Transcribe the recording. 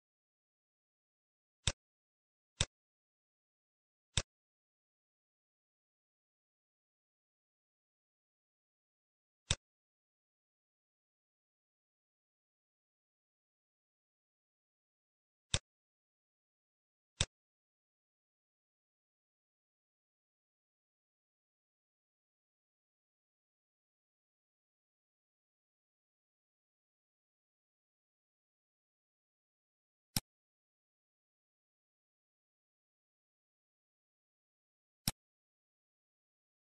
(no speech)